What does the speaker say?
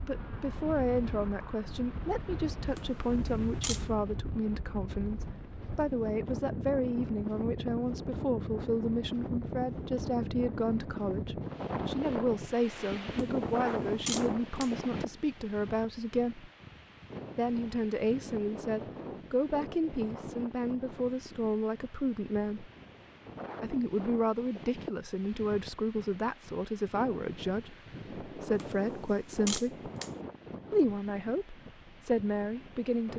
But before I enter on that question, let me just touch a point on which your father took me into confidence. By the way, it was that very evening on which I once before fulfilled a mission from Fred, just after he had gone to college. She never will say so, and a good while ago she made me promise not to speak to her about it again." Then he turned to Æson and said, "Go back in peace, and bend before the storm like a prudent man." "I think it would be rather ridiculous in me to urge scruples of that sort as if I were a judge," said Fred, quite simply. "Any one, I hope," said Mary, beginning to